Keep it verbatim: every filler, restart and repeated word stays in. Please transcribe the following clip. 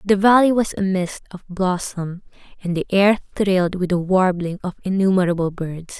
The valley was a mist of blossom, and the air thrilled with the warbling of innumerable birds.